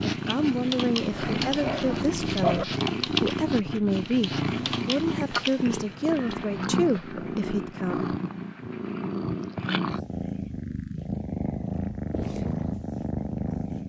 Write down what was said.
I'm wondering if whoever killed this fellow, whoever he may be, wouldn't have killed Mr. Gilverthwaite too, if he'd come.